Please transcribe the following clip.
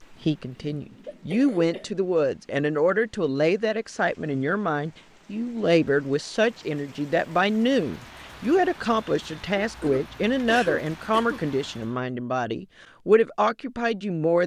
He continued, "You went to the woods, and in order to allay that excitement in your mind, you labored with such energy that by noon you had accomplished a task which, in another and calmer condition of mind and body, would have occupied you more